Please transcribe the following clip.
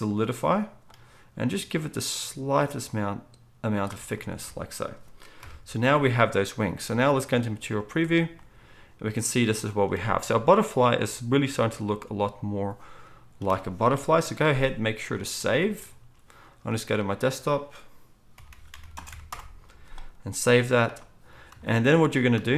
solidify and just give it the slightest amount of thickness, like so. So now we have those wings. So now let's go into material preview, and we can see this is what we have. So our butterfly is really starting to look a lot more like a butterfly. So go ahead and make sure to save. I'll just go to my desktop and save that. And then what you're going to do